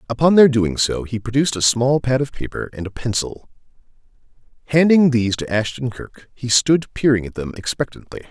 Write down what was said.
Upon their doing so, he produced a small pad of paper and a pencil. Handing these to Ashton-Kirk, he stood peering at them expectantly.